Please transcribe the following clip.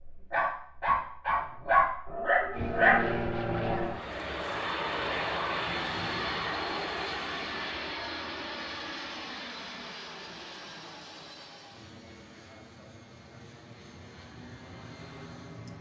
(no speech)